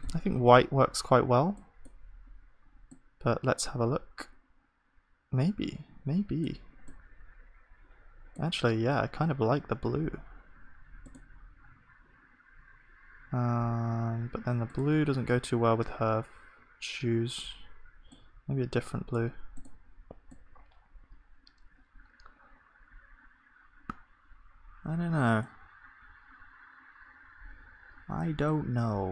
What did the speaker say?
I think white works quite well. But let's have a look. Maybe. Actually, yeah, I kind of like the blue. But then the blue doesn't go too well with her shoes. Maybe a different blue. I don't know.